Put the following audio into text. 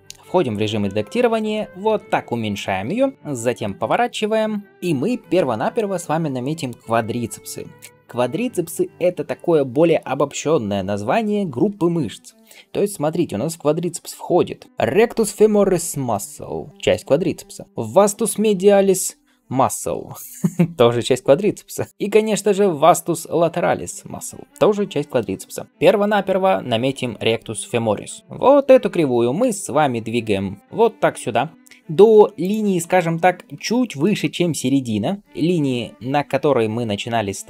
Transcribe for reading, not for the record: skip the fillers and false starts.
Входим в режим редактирования, вот так уменьшаем ее, затем поворачиваем, и мы перво-наперво с вами наметим квадрицепсы. Квадрицепсы — это такое более обобщенное название группы мышц. То есть, смотрите, у нас в квадрицепс входит rectus femoris muscle, часть квадрицепса, vastus medialis muscle, тоже часть квадрицепса. И, конечно же, vastus lateralis muscle, тоже часть квадрицепса. Перво-наперво наметим rectus femoris. Вот эту кривую мы с вами двигаем вот так сюда, до линии, скажем так, чуть выше, чем середина, линии, на которой мы начинали с